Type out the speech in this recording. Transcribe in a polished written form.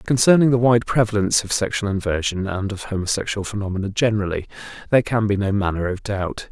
Concerning the wide prevalence of sexual inversion and of homosexual phenomena generally, there can be no manner of doubt.